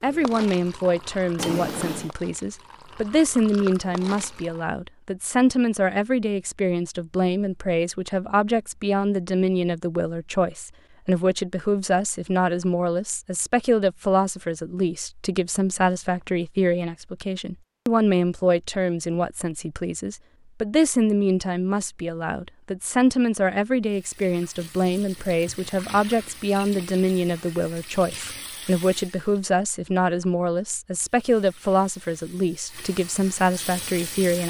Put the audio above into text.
Everyone may employ terms in what sense he pleases, but this in the meantime must be allowed, that sentiments are every day experienced of blame and praise which have objects beyond the dominion of the will or choice, and of which it behooves us, if not as moralists, as speculative philosophers at least, to give some satisfactory theory and explication. One may employ terms in what sense he pleases, but this in the meantime must be allowed, that sentiments are every day experienced of blame and praise which have objects beyond the dominion of the will or choice, and of which it behooves us, if not as moralists, as speculative philosophers at least, to give some satisfactory theory and